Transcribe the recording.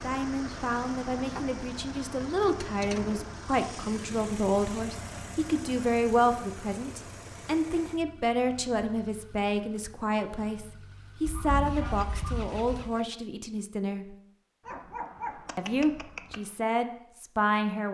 Diamond found that by making the breeching just a little tighter, it was quite comfortable for the old horse. He could do very well for the present, and thinking it better to let him have his bag in this quiet place, he sat on the box till the old horse should have eaten his dinner. "Have you?" she said, spying her